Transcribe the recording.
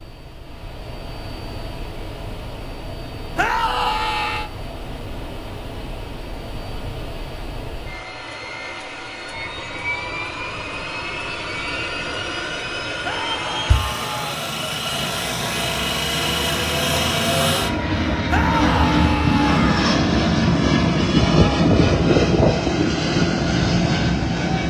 (no speech)